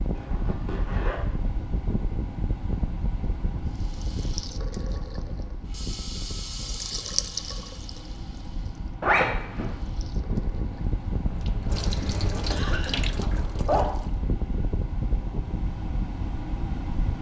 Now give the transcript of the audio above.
(no speech)